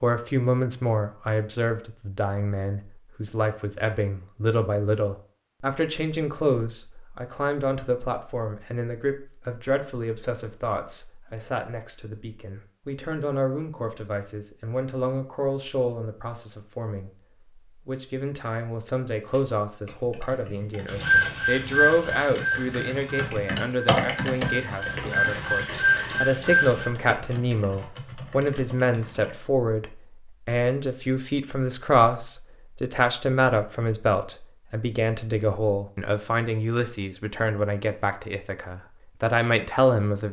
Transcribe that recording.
For a few moments more, I observed the dying man, whose life was ebbing little by little. After changing clothes, I climbed onto the platform, and in the grip of dreadfully obsessive thoughts, I sat next to the beacon. We turned on our Ruhmkorff devices and went along a coral shoal in the process of forming, which given time will someday close off this whole part of the Indian Ocean. They drove out through the inner gateway and under the echoing gatehouse of the outer court. At a signal from Captain Nemo, one of his men stepped forward, and, a few feet from this cross, detached a mattock from his belt, and began to dig a hole. Of finding Ulysses returned when I get back to Ithaca, that I might tell him of the